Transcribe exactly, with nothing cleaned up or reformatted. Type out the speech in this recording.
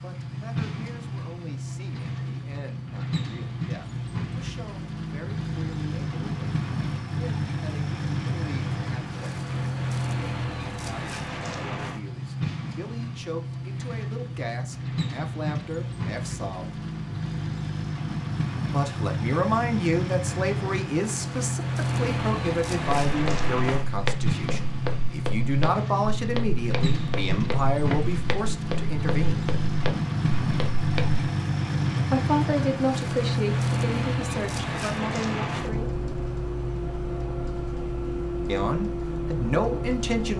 But Commander, here's we're only seeing the end, not the real death. We're shown very clearly a little bit at a really athletic. Billy choked into a little gasp, half laughter, half sob. But let me remind you that slavery is specifically prohibited by the Imperial Constitution. If you do not abolish it immediately, the Empire will be forced to intervene. My father did not appreciate the daily research about modern luxury. Eon had no intention